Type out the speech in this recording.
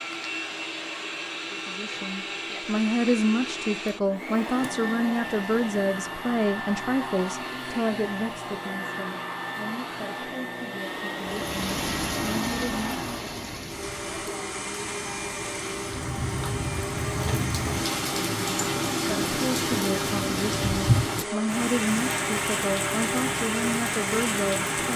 My head is much too fickle. My thoughts are running after birds' eggs, play, and trifles, till I get vexed with myself. I make that whole figure of composition. My head is much too fickle. My thoughts are running after birds' eggs.